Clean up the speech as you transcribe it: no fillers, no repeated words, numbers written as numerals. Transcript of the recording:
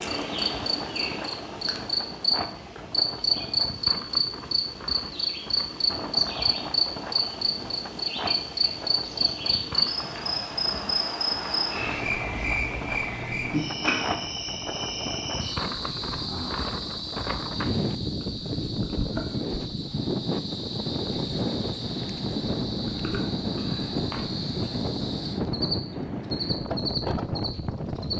(no speech)